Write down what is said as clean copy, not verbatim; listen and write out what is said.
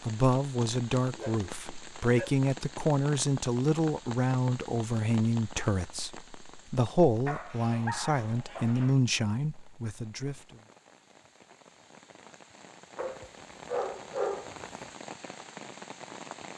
Above was a dark roof, breaking at the corners into little round overhanging turrets, the whole lying silent in the moonshine with a drift of...